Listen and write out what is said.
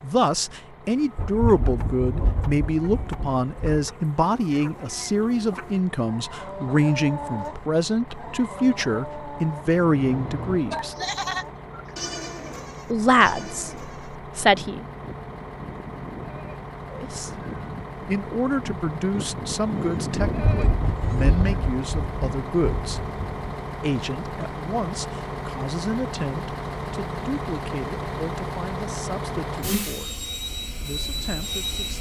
Thus, any durable good may be looked upon as embodying a series of incomes ranging from present to future in varying degrees. "Lads," said he. In order to produce some goods technically, men make use of other goods. Agent at once causes an attempt to duplicate it or to find a substitute for it. This attempt, if successful,